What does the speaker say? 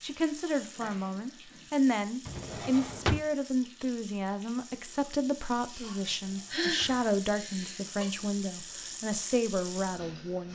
She considered for a moment, and then, in a spirit of enthusiasm, accepted the proposition. A shadow darkened the French window, and a saber rattled warningly.